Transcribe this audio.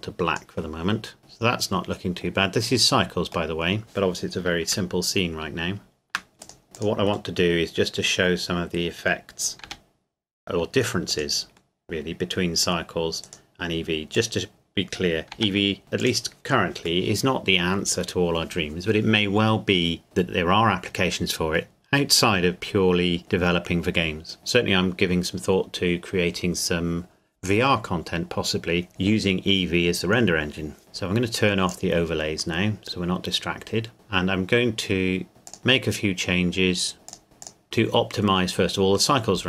to black for the moment. So that's not looking too bad. This is Cycles, by the way, but obviously it's a very simple scene right now. But what I want to do is just to show some of the effects or differences really between Cycles and Eevee. Just to be clear, Eevee, at least currently, is not the answer to all our dreams, but it may well be that there are applications for it outside of purely developing for games. Certainly I'm giving some thought to creating some VR content, possibly using Eevee as the render engine. So I'm going to turn off the overlays now so we're not distracted, and I'm going to make a few changes to optimize first of all the Cycles